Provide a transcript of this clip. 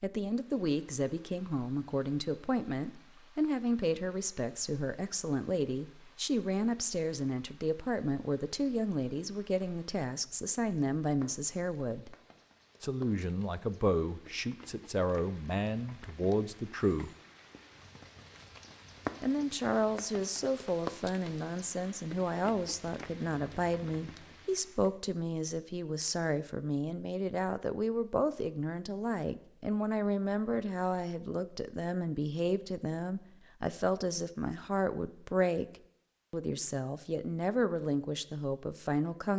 At the end of the week Zebby came home according to appointment, and having paid her respects to her excellent lady, she ran upstairs and entered the apartment where the two young ladies were getting the tasks assigned them by Mrs. Harewood. Its illusion, like a bow, shoots its arrow, man, towards the true. And then Charles, who is so full of fun and nonsense, and who I always thought could not abide me, he spoke to me as if he was sorry for me, and made it out that we were both ignorant alike. And when I remembered how I had looked at them and behaved to them, I felt as if my heart would break. With yourself, yet never relinquish the hope of final conquest.